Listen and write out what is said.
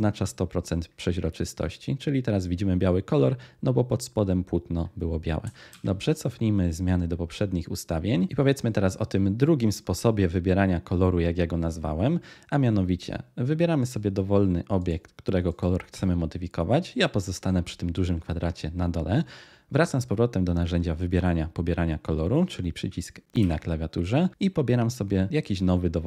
oznacza 100% przeźroczystości, czyli teraz widzimy biały kolor, no bo pod spodem płótno było białe. Dobrze, cofnijmy zmiany do poprzednich ustawień i powiedzmy teraz o tym drugim sposobie wybierania koloru, jak ja go nazwałem, a mianowicie wybieramy sobie dowolny obiekt, którego kolor chcemy modyfikować. Ja pozostanę przy tym dużym kwadracie na dole. Wracam z powrotem do narzędzia pobierania koloru, czyli przycisk I na klawiaturze i pobieram sobie jakiś nowy dowolny